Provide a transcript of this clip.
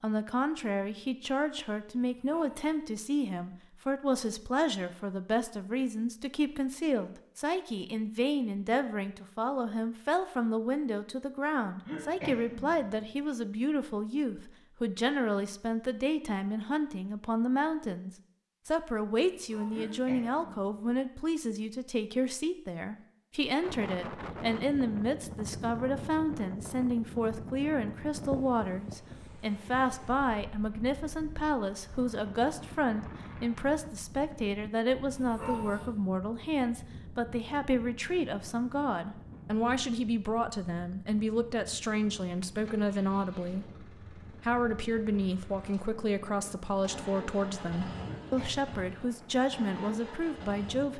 On the contrary, he charged her to make no attempt to see him, for it was his pleasure, for the best of reasons, to keep concealed. Psyche, in vain endeavoring to follow him, fell from the window to the ground. Psyche replied that he was a beautiful youth, who generally spent the daytime in hunting upon the mountains. Supper awaits you in the adjoining alcove when it pleases you to take your seat there. She entered it, and in the midst discovered a fountain, sending forth clear and crystal waters, and fast by a magnificent palace whose august front impressed the spectator that it was not the work of mortal hands, but the happy retreat of some god. And why should he be brought to them, and be looked at strangely and spoken of inaudibly? Howard appeared beneath, walking quickly across the polished floor towards them. The shepherd, whose judgment was approved by Jove